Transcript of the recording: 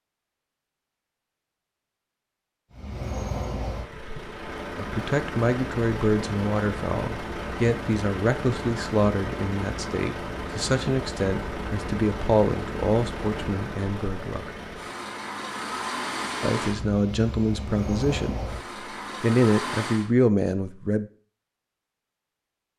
Protect migratory birds and waterfowl, yet these are recklessly slaughtered in that state, to such an extent as to be appalling to all sportsmen and bird lovers. Life is now a gentleman's proposition, and in it every real man with red